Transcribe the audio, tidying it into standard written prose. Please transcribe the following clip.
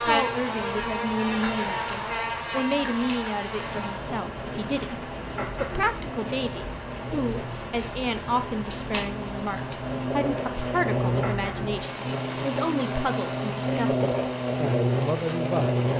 Kyrie Irving would have no meaning of it, or made a meaning out of it for himself, if he didn't. But practical Davy, who, as Anne often despairingly remarked, hadn't a particle of imagination, was only puzzled and disgusted. Come up every 5.